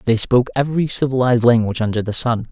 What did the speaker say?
They spoke every civilized language under the sun.